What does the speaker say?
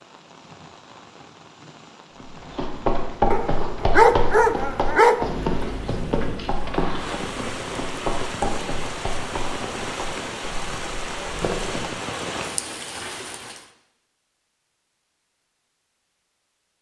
(no speech)